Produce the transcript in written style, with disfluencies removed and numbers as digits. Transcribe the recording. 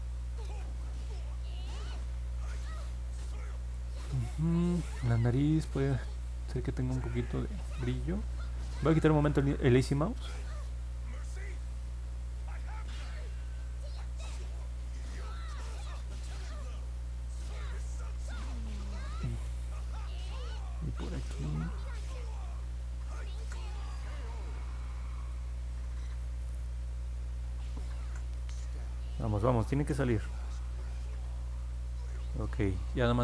La nariz puede ser que tenga un poquito de brillo. Voy a quitar un momento el Lazy Mouse. Y por aquí. Vamos, vamos, tiene que salir. Ok, ya nada más.